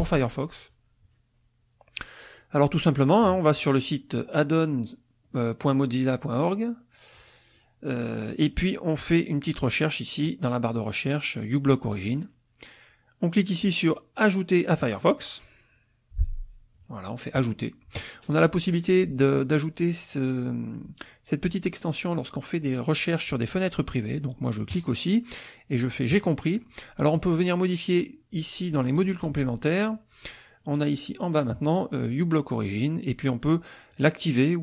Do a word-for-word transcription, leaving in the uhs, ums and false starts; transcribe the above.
Firefox. Alors tout simplement, hein, on va sur le site addons point mozilla point org euh, et puis on fait une petite recherche ici dans la barre de recherche uBlock Origin. On clique ici sur ajouter à Firefox. Voilà, on fait ajouter. On a la possibilité d'ajouter ce, cette petite extension lorsqu'on fait des recherches sur des fenêtres privées. Donc moi je clique aussi et je fais j'ai compris. Alors on peut venir modifier ici dans les modules complémentaires. On a ici en bas maintenant euh, uBlock Origin et puis on peut l'activer